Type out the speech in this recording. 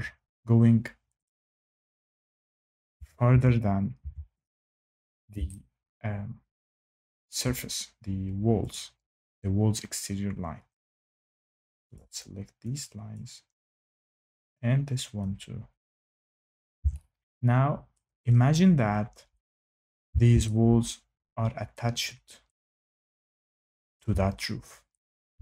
going farther than the surface, the wall's exterior line. Let's select these lines and this one too. Now imagine that these walls are attached to that roof.